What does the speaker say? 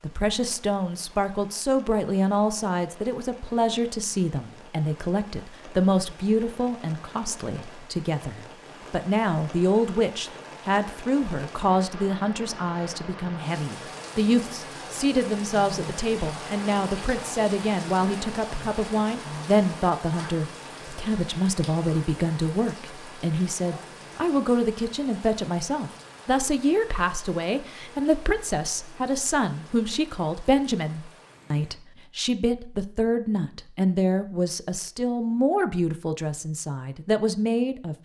The precious stones sparkled so brightly on all sides that it was a pleasure to see them, and they collected the most beautiful and costly together. But now the old witch had through her caused the hunter's eyes to become heavy. The youths seated themselves at the table, and now the prince said again, while he took up the cup of wine, "Then," thought the hunter, "the cabbage must have already begun to work." And he said, "I will go to the kitchen and fetch it myself." Thus a year passed away, and the princess had a son, whom she called Benjamin. Night, she bit the third nut, and there was a still more beautiful dress inside that was made of